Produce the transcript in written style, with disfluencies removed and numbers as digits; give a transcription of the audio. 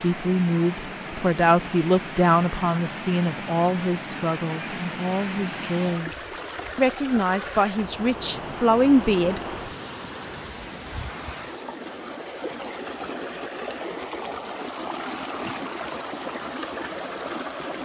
Deeply moved, Twardowski looked down upon the scene of all his struggles and all his joys. Recognized by his rich, flowing beard,